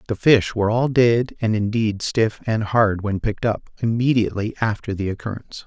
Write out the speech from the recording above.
The fish were all dead and indeed stiff and hard when picked up immediately after the occurrence.